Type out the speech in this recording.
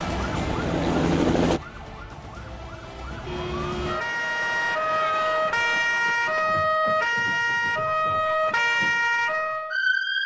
(no speech)